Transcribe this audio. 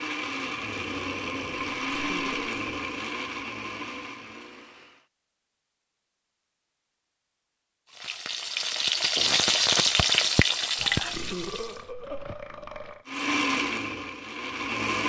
(no speech)